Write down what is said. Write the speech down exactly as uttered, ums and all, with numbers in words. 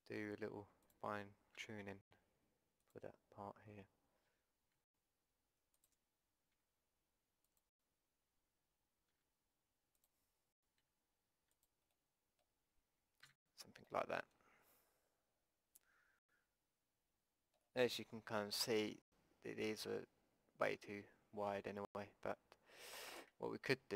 do a little fine tuning for that part here. Something like that. As you can kind of see, it is a way too wide anyway, but what we could